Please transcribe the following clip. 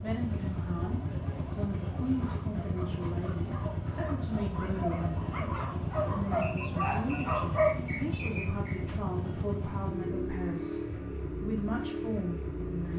Benjamin Kahn, one of the Queen's confidential ladies, happened to meet Brenda one day, and the necklace was beautiful. This was a public trial before the Parliament of Paris, with much form of amazement.